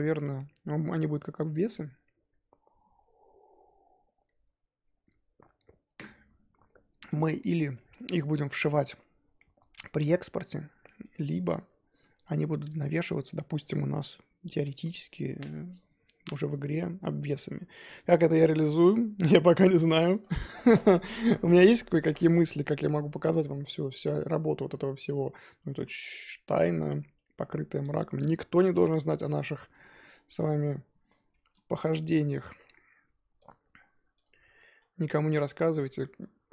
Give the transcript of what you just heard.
Наверное, они будут как обвесы. Мы или их будем вшивать при экспорте, либо они будут навешиваться, допустим, у нас теоретически уже в игре обвесами. Как это я реализую, я пока не знаю. У меня есть кое-какие мысли, как я могу показать вам всю работу вот этого всего. Это тайна, покрытая мраком. Никто не должен знать о наших с вами похождениях. Никому не рассказывайте.